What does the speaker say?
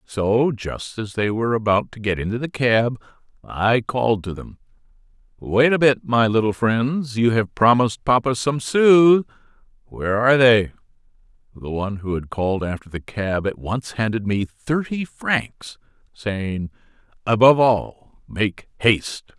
So, just as they were about to get into the cab, I called to them, "Wait a bit, my little friends. You have promised Papa some sous. Where are they?" The one who had called after the cab at once handed me 30 francs, saying, "Above all, make haste."